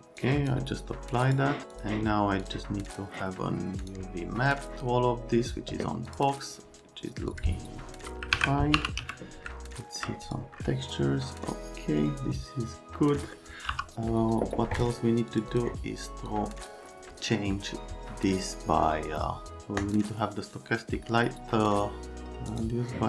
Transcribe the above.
Okay, I just apply that, and now I just need to have a UV map to all of this, which is on box, which is looking fine. Let's hit some textures. Okay, this is good. What else we need to do is to change this by we need to have the stochastic light used by